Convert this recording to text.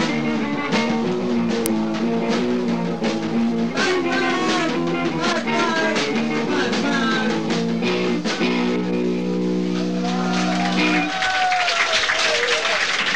(no speech)